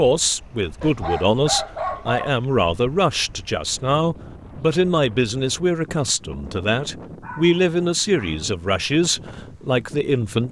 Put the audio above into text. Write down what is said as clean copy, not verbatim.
course, with Goodwood on us, I am rather rushed just now, but in my business we're accustomed to that. We live in a series of rushes, like the infant